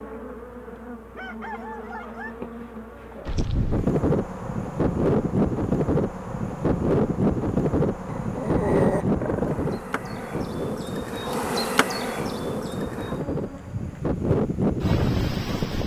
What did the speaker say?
(no speech)